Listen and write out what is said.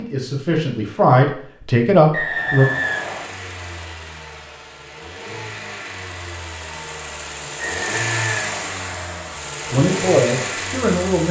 is sufficiently fried, take it up. When it boils, stir in a little